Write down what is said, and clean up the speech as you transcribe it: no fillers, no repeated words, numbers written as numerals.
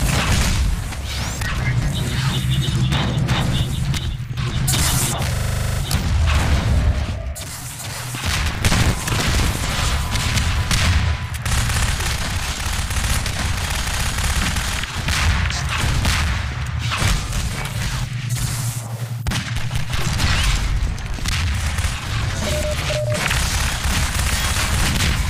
(no speech)